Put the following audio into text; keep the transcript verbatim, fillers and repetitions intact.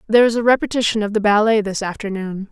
There is a repetition of the ballet this afternoon.